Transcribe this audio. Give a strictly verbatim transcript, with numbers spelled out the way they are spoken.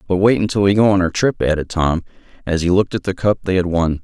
But wait until we go on our trip, added Tom, as he looked at the cup they had won.